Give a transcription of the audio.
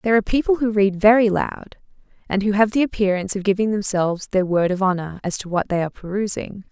There are people who read very loud, and who have the appearance of giving themselves their word of honour as to what they are perusing.